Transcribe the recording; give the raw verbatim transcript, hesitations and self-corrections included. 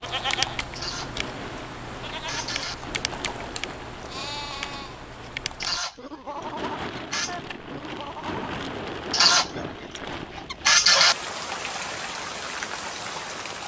(no speech)